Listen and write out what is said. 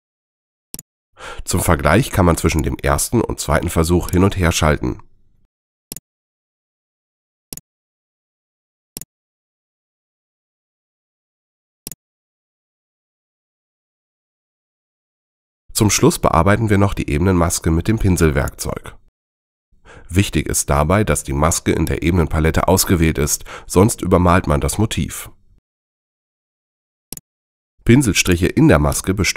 Zum Vergleich kann man zwischen dem ersten und zweiten Versuch hin und her schalten. Zum Schluss bearbeiten wir noch die Ebenenmaske mit dem Pinselwerkzeug. Wichtig ist dabei, dass die Maske in der Ebenenpalette ausgewählt ist, sonst übermalt man das Motiv. Pinselstriche in der Maske bestimmen